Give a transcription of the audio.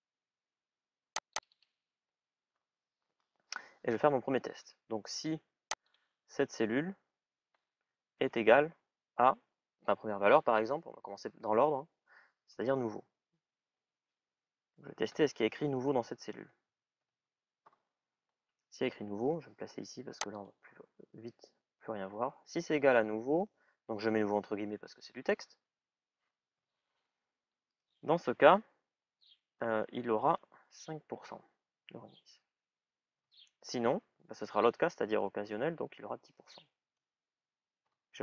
Et je vais faire mon premier test. Donc si cette cellule est égale à ma première valeur, par exemple, on va commencer dans l'ordre, hein, c'est-à-dire nouveau. Je vais tester est-ce qu'il y a écrit nouveau dans cette cellule. S'il y a écrit nouveau, je vais me placer ici parce que là on va plus vite plus rien voir. Si c'est égal à nouveau, donc je mets nouveau entre guillemets parce que c'est du texte. Dans ce cas, il aura 5% de remise. Sinon, ce sera l'autre cas, c'est-à-dire occasionnel, donc il aura 10%.